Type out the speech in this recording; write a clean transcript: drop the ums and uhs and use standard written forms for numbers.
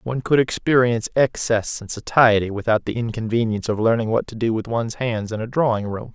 One could experience excess and satiety without the inconvenience of learning what to do with one's hands in a drawing room.